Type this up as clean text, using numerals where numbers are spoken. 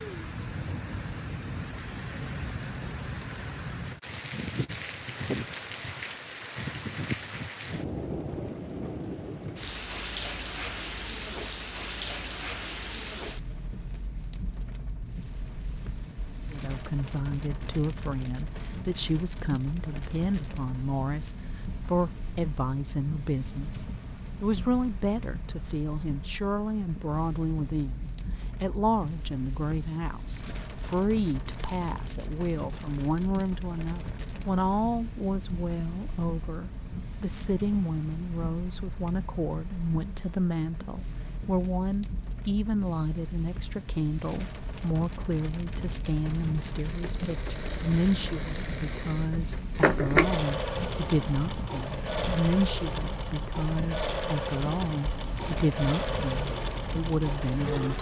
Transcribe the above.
Widow confided to a friend that she was coming to depend upon Morris for advice in her business. It was really better to feel him surely and broadly within, at large in the great house, free to pass at will from one room to another. When all was well over, the sitting women rose with one accord and went to the mantel, where one even lighted an extra candle more clearly to scan the mysterious picture. And then she went, because, after all, it did not fall. And then she went, because, after all, it did not fall. It would have been a